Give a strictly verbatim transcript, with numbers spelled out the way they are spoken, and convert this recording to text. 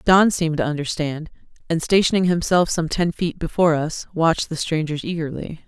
Don seemed to understand, and stationing himself some ten feet before us, watched the strangers eagerly.